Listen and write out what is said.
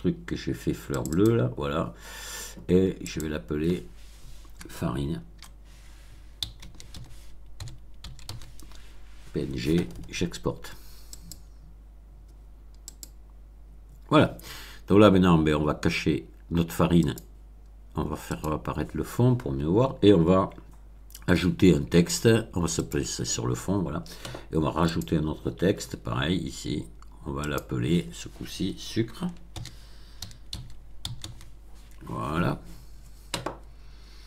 truc que j'ai fait fleur bleue là, voilà, et je vais l'appeler farine. PNG, j'exporte. Voilà. Donc là maintenant, ben, on va cacher notre farine. On va faire apparaître le fond pour mieux voir. Et on va ajouter un texte. On va se placer sur le fond, voilà. Et on va rajouter un autre texte, pareil, ici. On va l'appeler, ce coup-ci, sucre. Voilà.